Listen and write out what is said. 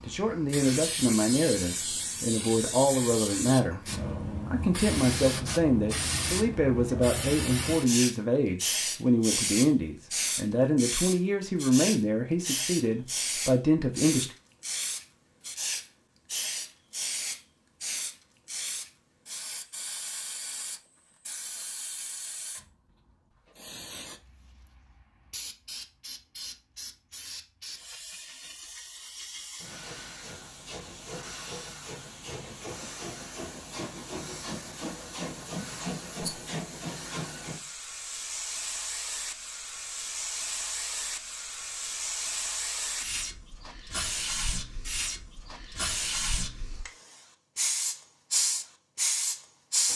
To shorten the introduction of my narrative and avoid all irrelevant matter, I content myself with saying that Felipe was about 40 years of age when he went to the Indies, and that in the 20 years he remained there, he succeeded, by dint of industry,